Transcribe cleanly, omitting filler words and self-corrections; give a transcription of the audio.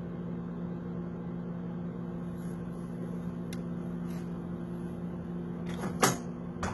(no speech)